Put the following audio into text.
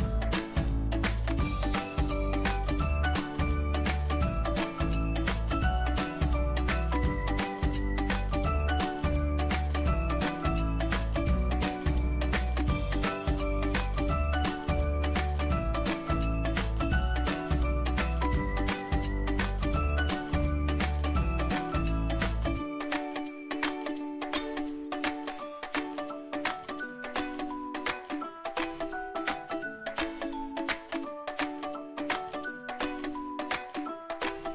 (no speech)